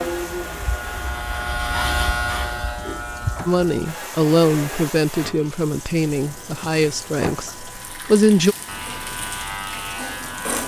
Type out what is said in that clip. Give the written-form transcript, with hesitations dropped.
Money alone prevented him from attaining the highest ranks. Was enjoyed.